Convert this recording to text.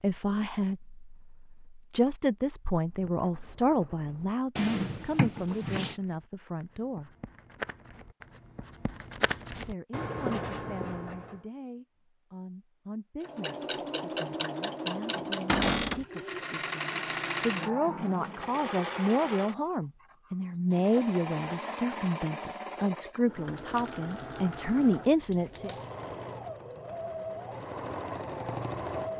If I had—" Just at this point they were all startled by a loud knock coming from the direction of the front door. "There is one of the family here today, on business," she said. "The girl cannot cause us more real harm, and there may be a way to circumvent this unscrupulous Hopkins and turn the incident to..."